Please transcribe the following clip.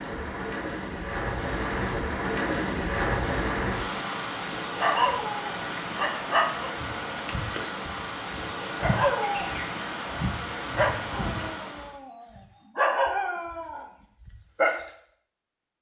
(no speech)